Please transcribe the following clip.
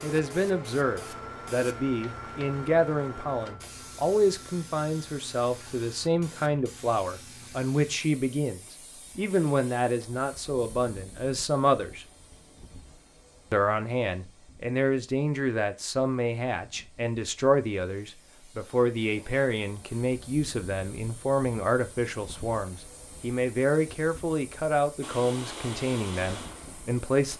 It has been observed that a bee, in gathering pollen, always confines herself to the same kind of flower on which she begins, even when that is not so abundant as some others are on hand, and there is danger that some may hatch and destroy the others before the Apiarian can make use of them in forming artificial swarms. He may very carefully cut out the combs containing them and place